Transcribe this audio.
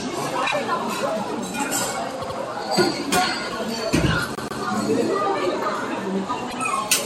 (no speech)